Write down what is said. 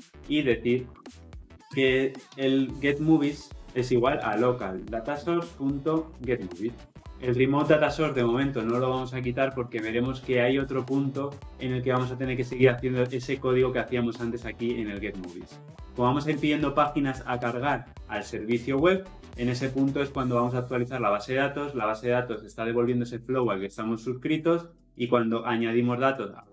y decir que el getMovies es igual a local datasource.getMovies. El remote data source de momento no lo vamos a quitar porque veremos que hay otro punto en el que vamos a tener que seguir haciendo ese código que hacíamos antes aquí en el getMovies. Como vamos a ir pidiendo páginas a cargar al servicio web, en ese punto es cuando vamos a actualizar la base de datos está devolviendo ese flow al que estamos suscritos y cuando añadimos datos